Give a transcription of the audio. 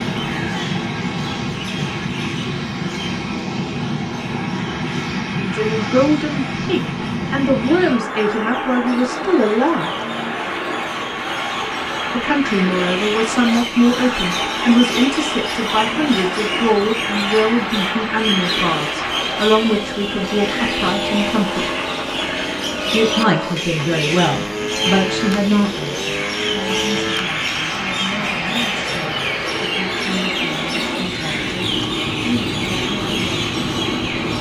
A golden pig, and the worms ate him up while he was still alive. The country, moreover, was somewhat more open, and was intersected by hundreds of broad and well-beaten animal paths, along which we could walk upright in comfort. It might have been very well, but she had not.